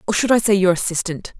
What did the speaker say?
Or should I say your assistant?